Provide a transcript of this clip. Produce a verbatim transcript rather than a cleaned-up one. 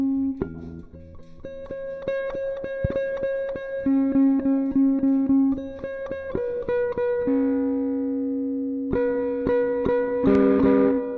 (no speech)